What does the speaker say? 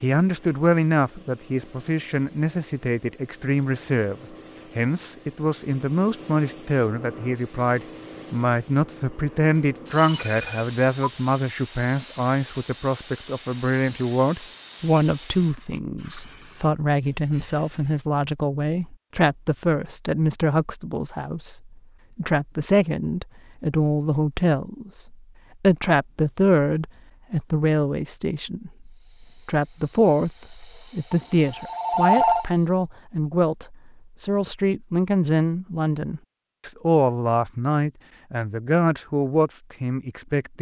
He understood well enough that his position necessitated extreme reserve. Hence, it was in the most modest tone that he replied, "Might not the pretended drunkard have dazzled Mother Chupin's eyes with the prospect of a brilliant reward?" "One of two things," thought Raggy to himself in his logical way. "Trap the first at Mr. Huxtable's house. Trap the second at all the hotels. Trap the third at the railway station. Trap the fourth at the theatre." Wyatt, Pendrell, and Gwilt, Searle Street, Lincoln's Inn, London. All last night, and the guards who watched him expected